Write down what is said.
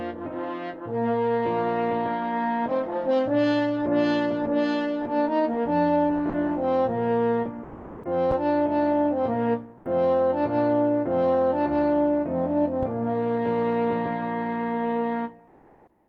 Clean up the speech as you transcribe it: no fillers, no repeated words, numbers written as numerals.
(no speech)